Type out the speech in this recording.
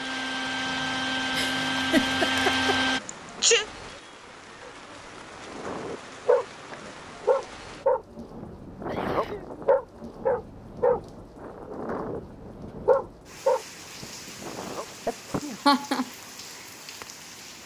(no speech)